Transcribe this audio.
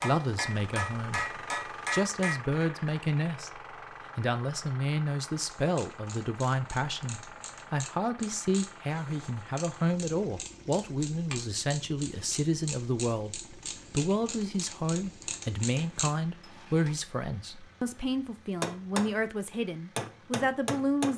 Lovers make a home, just as birds make a nest, and unless a man knows the spell of the divine passion, I hardly see how he can have a home at all. Walt Whitman was essentially a citizen of the world. The world was his home, and mankind were his friends. The most painful feeling when the earth was hidden was that the balloon was